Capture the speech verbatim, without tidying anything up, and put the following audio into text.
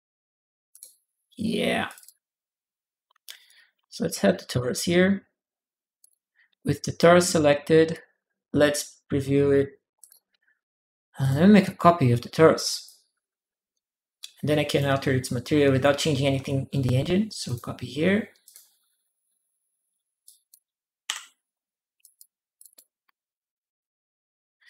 Yeah. So let's head to torus here. With the torus selected, let's preview it. Uh, let me make a copy of the torus. And then I can alter its material without changing anything in the engine. So copy here.